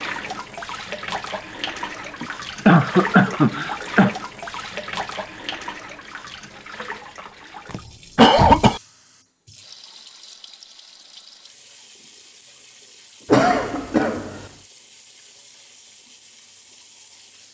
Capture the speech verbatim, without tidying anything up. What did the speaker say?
(no speech)